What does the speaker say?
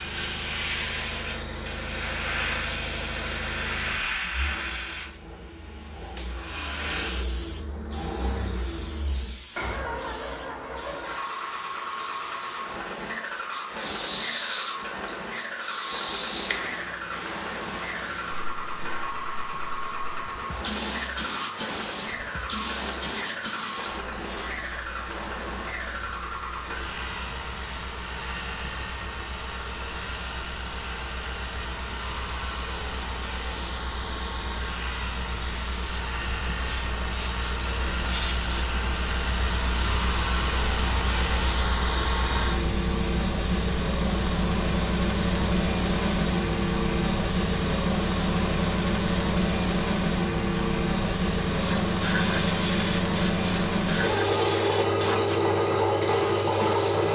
(no speech)